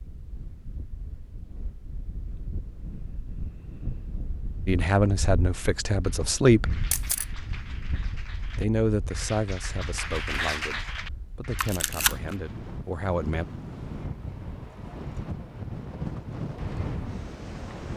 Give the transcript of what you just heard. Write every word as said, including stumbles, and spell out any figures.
The inhabitants had no fixed habits of sleep. They know that the Sagas have a spoken language, but they cannot comprehend it or how it meant.